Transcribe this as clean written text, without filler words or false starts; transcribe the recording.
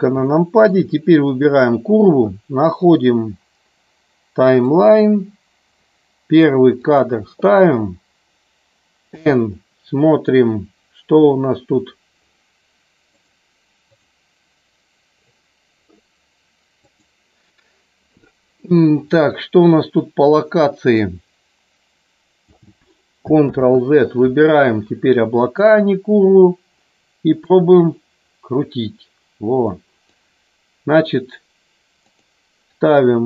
на нампаде. Теперь выбираем курву, находим таймлайн, первый кадр ставим, N, смотрим, что у нас тут. Так, что у нас тут по локации? Ctrl-Z, выбираем теперь облака, а не курву, и пробуем крутить. Вот. Значит, ставим